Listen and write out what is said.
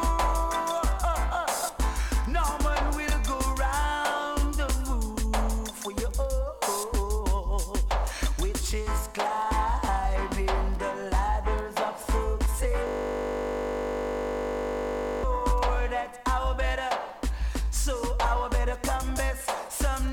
(no speech)